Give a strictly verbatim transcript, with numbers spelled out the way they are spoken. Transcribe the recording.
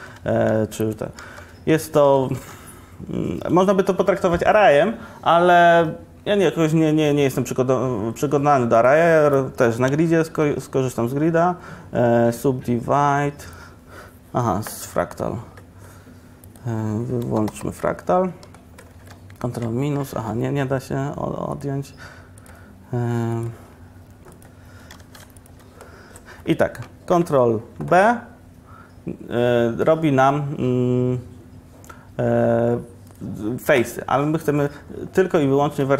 czy te. Jest to, można by to potraktować Arajem, ale ja nie, jakoś nie, nie, nie jestem przekonany do Araja. Też na gridzie skorzystam z grida. Subdivide. Aha, z Fractal. Wyłączmy Fractal. Ctrl minus. Aha, nie, nie da się odjąć. I tak, Ctrl B robi nam face, ale my chcemy tylko i wyłącznie